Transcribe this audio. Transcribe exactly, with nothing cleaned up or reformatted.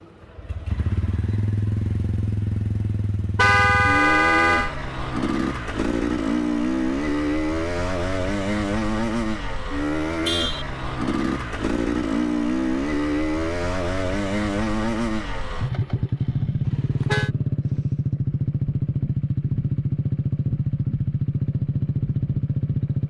(no speech)